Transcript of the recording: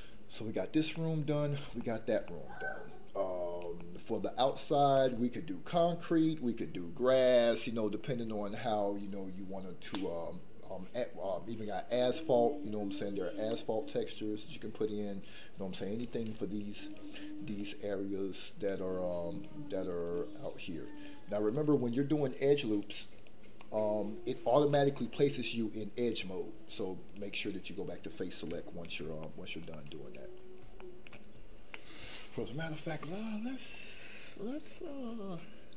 So we got this room done, we got that room done. For the outside, we could do concrete, we could do grass, you know, depending on how, you know, you wanted to, even got asphalt, you know what I'm saying, there are asphalt textures that you can put in, you know what I'm saying, anything for these areas that are out here. Now remember, when you're doing edge loops, it automatically places you in edge mode, so make sure that you go back to face select once you're done doing that. So as a matter of fact, let's